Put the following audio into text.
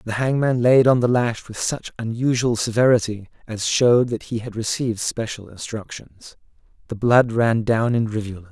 The hangman laid on the lash with such unusual severity as showed that he had received special instructions. The blood ran down in rivulets.